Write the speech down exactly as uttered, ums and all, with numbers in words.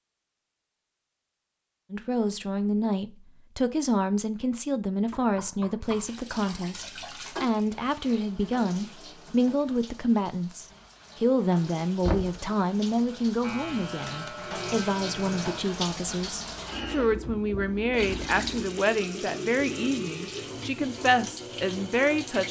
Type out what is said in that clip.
The king rose during the night, took his arms and concealed them in a forest near the place of the contest, and, after it had begun, mingled with the combatants. "Kill them, then, while we have time, and then we can go home again," advised one of the chief officers. Afterwards, when we were married, after the wedding, that very evening, she confessed in very touching